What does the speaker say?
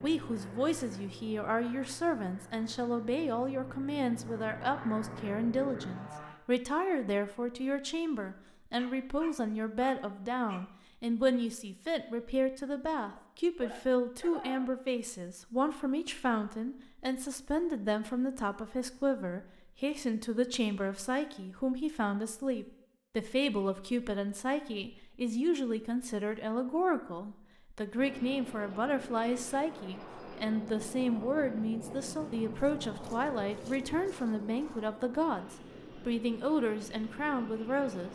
We whose voices you hear are your servants, and shall obey all your commands with our utmost care and diligence. Retire therefore to your chamber, and repose on your bed of down, and when you see fit, repair to the bath. Cupid filled 2 amber vases, 1 from each fountain, and suspended them from the top of his quiver, hastened to the chamber of Psyche, whom he found asleep. The fable of Cupid and Psyche is usually considered allegorical. The Greek name for a butterfly is Psyche, and the same word means the soul. The approach of twilight returned from the banquet of the gods, breathing odors and crowned with roses.